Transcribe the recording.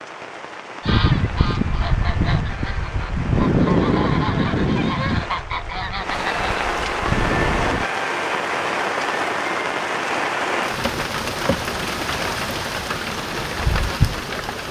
(no speech)